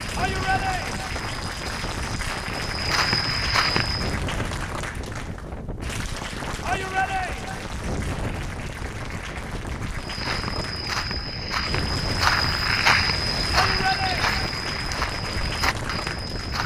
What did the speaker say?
Are you ready? Are you ready?